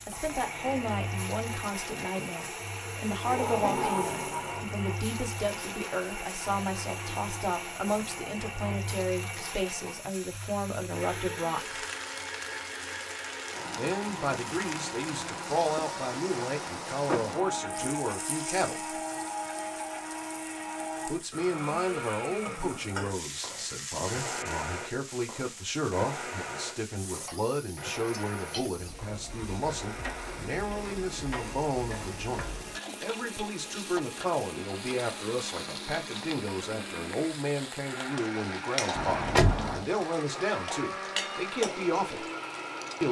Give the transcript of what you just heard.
I spent that whole night in one constant nightmare, in the heart of a volcano, and from the deepest depths of the earth I saw myself tossed up amongst the interplanetary spaces under the form of an erupted rock. Then, by degrees, they used to crawl out by moonlight and collar a horse or two or a few cattle. Puts me in mind of our old poaching roads, said Father, while he carefully cut the shirt off. It was stiffened with blood and showed where the bullet had passed through the muscle, narrowly missing the bone of the joint. Every police trooper in the colony will be after us like a pack of dingoes after an old man kangaroo when the ground's hot. And they'll run us down, too. They can't be off it.